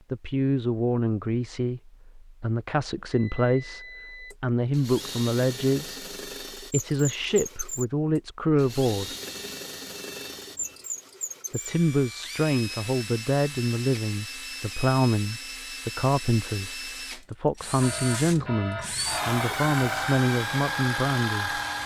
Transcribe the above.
The pews are worn and greasy, and the cassocks in place, and the hymn books on the ledges. It is a ship with all its crew aboard. The timbers strain to hold the dead and the living, the ploughmen, the carpenters, the fox-hunting gentlemen, and the farmers smelling of mutton brandy.